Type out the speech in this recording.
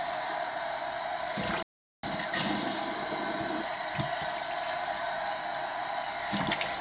(no speech)